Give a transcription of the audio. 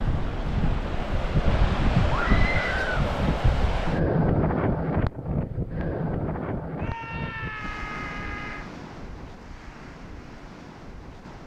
(no speech)